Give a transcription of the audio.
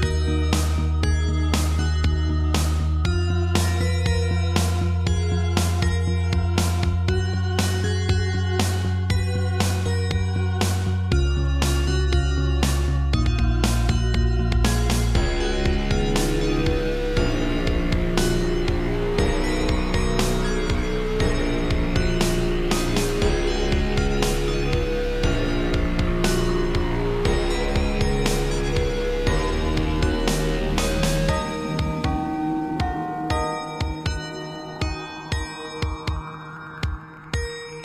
(no speech)